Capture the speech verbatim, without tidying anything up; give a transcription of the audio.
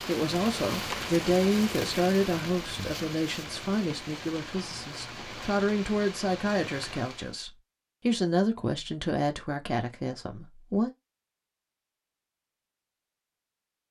It was also the day that started a host of the nation's finest nuclear physicists tottering toward psychiatrists' couches. Here's another question to add to our catechism. What